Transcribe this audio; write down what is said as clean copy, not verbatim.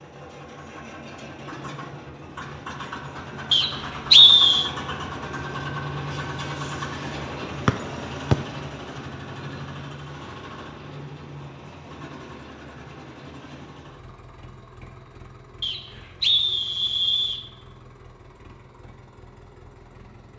(no speech)